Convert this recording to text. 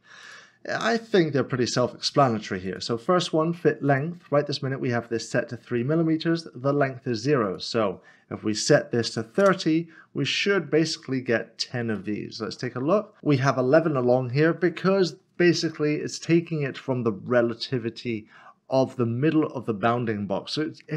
I think they're pretty self-explanatory here. So first one, fit length. Right this minute we have this set to 3 millimeters. The length is 0. So if we set this to 30, we should basically get 10 of these. Let's take a look. We have 11 along here because basically it's taking it from the relativity of the middle of the bounding box. So